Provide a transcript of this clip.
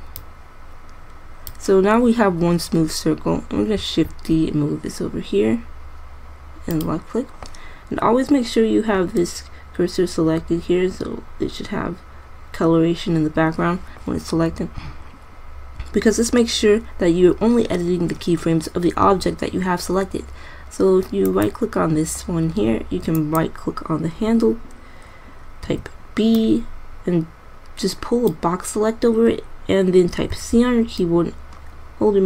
So now we have one smooth circle. I'm going to shift D and move this over here and left click. And always make sure you have this cursor selected here, so it should have coloration in the background when it's selected, because this makes sure that you're only editing the keyframes of the object that you have selected. So if you right click on this one here, you can right click on the handle, type B, and just pull a box select over it, and then type C on your keyboard, hold your